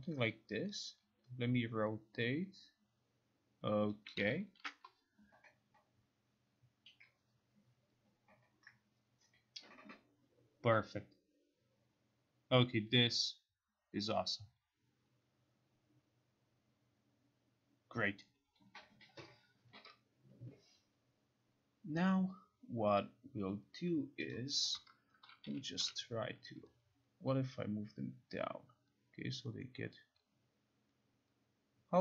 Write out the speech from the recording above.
something like this. Let me rotate. Okay. Perfect. Okay, this is awesome. Great. Now what we'll do is, let me just try to, what if I move them down? Okay, so they get, how